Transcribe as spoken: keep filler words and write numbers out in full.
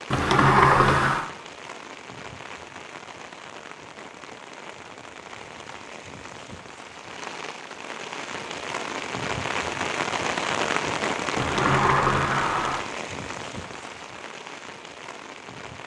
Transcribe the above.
(no speech)